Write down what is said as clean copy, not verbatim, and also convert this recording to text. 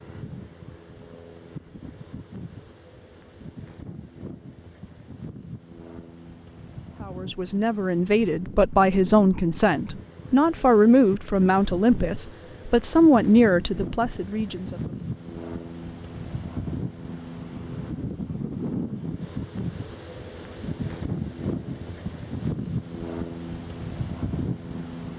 Powers was never invaded but by his own consent, not far removed from Mount Olympus, but somewhat nearer to the placid regions of the